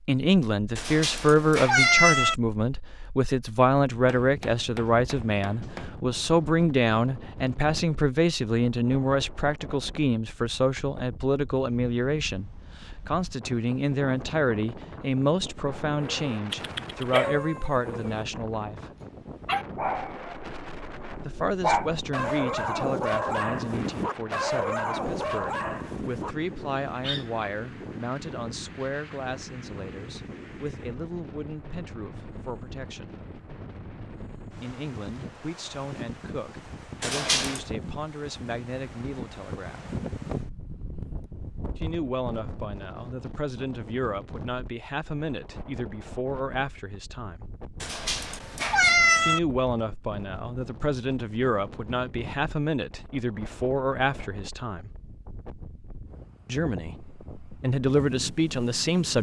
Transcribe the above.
In England, the fierce fervor of the Chartist movement, with its violent rhetoric as to the rights of man, was sobering down and passing pervasively into numerous practical schemes for social and political amelioration, constituting in their entirety a most profound change throughout every part of the national life. The farthest western reach of the telegraph lines in 1847 was Pittsburgh, with 3-ply iron wire mounted on square glass insulators with a little wooden pent roof for protection. In England, Wheatstone and Cooke had introduced a ponderous magnetic needle telegraph. He knew well enough by now that the President of Europe would not be half a minute either before or after his time. He knew well enough by now that the President of Europe would not be half a minute either before or after his time. Germany, and had delivered a speech on the same subject